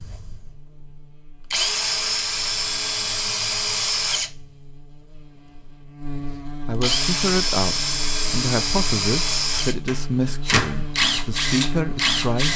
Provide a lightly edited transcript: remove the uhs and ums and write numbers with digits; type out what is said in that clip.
I will figure it out, and the hypothesis that it is masculine. The speaker is trying